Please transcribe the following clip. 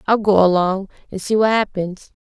I'll go along and see what happens.